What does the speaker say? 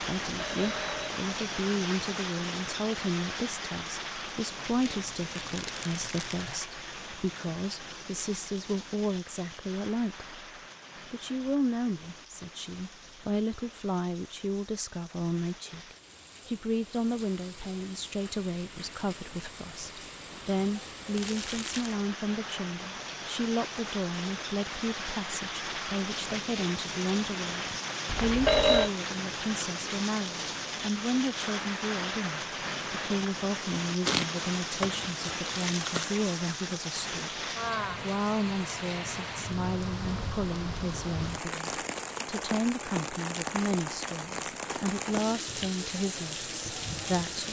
Ultimately, the letter B entered the room and told him that this task was quite as difficult as the first, because the sisters were all exactly alike. "But you will know me," said she, "by a little fly which you will discover on my cheek." She breathed on the window pane, and straightway it was covered with frost. Then, leaving Prince Milan from the chamber, she locked the door, and they fled through the passage by which they had entered the underworld. Caliph Chahroud and the Princess were married, and when their children grew old enough, the Caliph often amused them with imitations of the Grand Vizir when he was asleep, while Mansur sat smiling and pulling his long beard, entertained the company with many stories, and at last came to his lips that